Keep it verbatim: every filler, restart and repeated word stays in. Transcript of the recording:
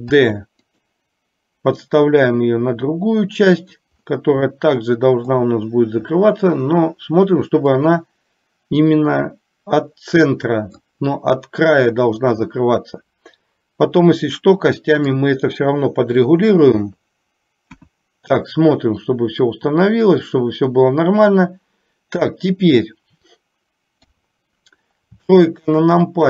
D. Подставляем ее на другую часть, которая также должна у нас будет закрываться, но смотрим, чтобы она именно от центра, но от края должна закрываться. Потом, если что, костями мы это все равно подрегулируем. Так, смотрим, чтобы все установилось, чтобы все было нормально. Так, теперь тройка на нампаде.